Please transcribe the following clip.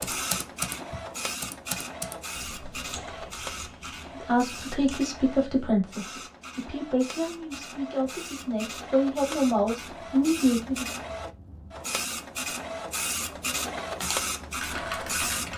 Ask to take the speak of the princess. If you break your knee, speak out of his neck, for you have no mouth, and you hear it.